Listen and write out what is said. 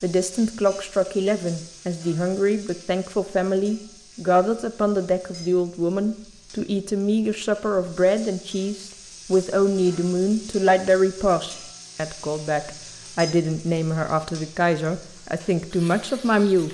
The distant clock struck 11 as the hungry but thankful family gathered upon the deck of the old woman to eat a meager supper of bread and cheese with only the moon to light their repast. Ed called back, "I didn't name her after the Kaiser. I think too much of my mule."